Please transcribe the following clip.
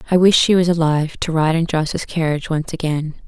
I wish she was alive to ride in Joss's carriage once again.